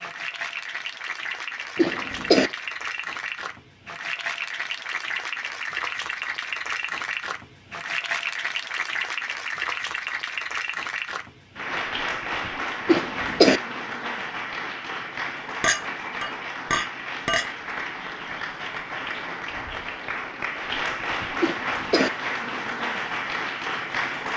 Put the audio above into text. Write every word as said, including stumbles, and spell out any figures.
(no speech)